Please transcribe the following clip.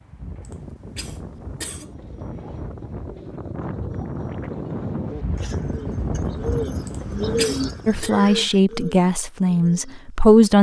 Fly-shaped gas flames posed on